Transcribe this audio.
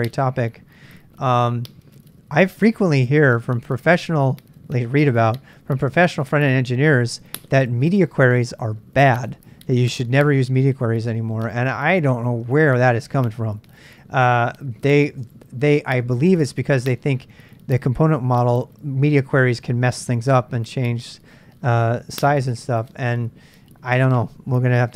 topic. I frequently hear from read about professional front-end engineers that media queries are bad, that you should never use media queries anymore, and I don't know where that is coming from. I believe it's because they think the component model media queries can mess things up and change size and stuff, and I don't know. We're gonna have to